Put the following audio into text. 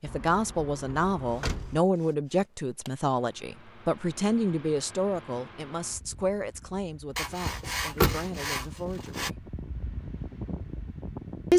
If the Gospel was a novel, no one would object to its mythology. But pretending to be historical, it must square its claims with the facts and be branded as a forgery.